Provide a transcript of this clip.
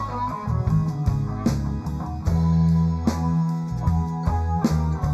(no speech)